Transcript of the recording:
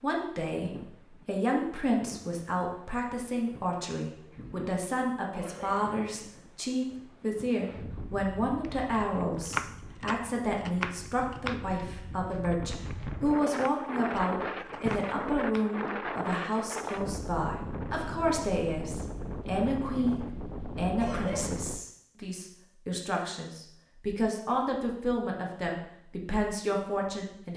One day, a young prince was out practicing archery with the son of his father's chief vizier when one of the arrows accidentally struck the wife of a merchant who was walking about in an upper room of a house close by. Of course there is, and a queen and a princess. These instructions, because on the fulfillment of them depends your fortune and